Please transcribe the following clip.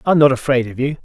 I'm not afraid of you.